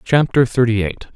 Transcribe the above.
Chapter 38.